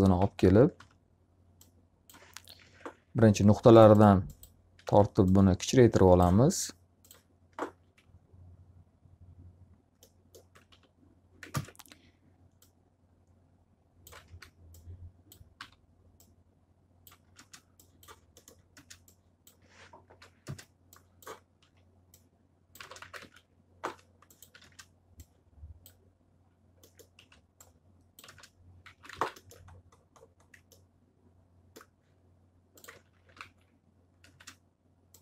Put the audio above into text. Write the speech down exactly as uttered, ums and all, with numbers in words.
buni olib kelib birinchi nuqtalaridan tortib buni kichraytirib olamiz.